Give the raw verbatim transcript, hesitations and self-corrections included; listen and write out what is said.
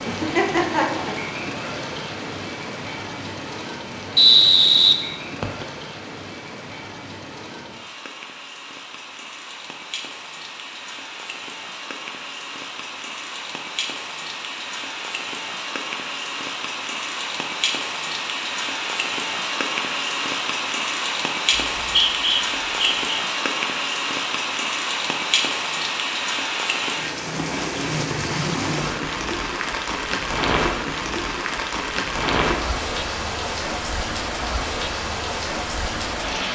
(no speech)